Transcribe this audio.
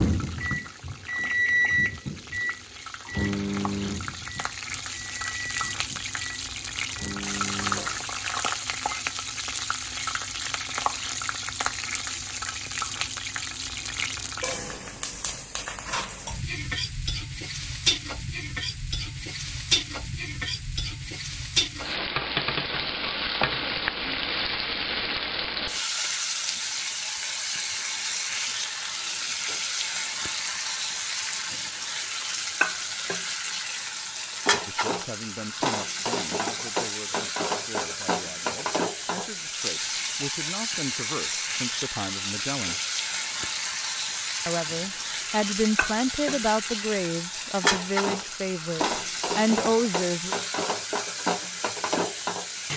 Having done too much damage that they were destroyed by the Admiral, entered the strait, which had not been traversed since the time of Magellan. However, had been planted about the grave of the village favorite, and osiers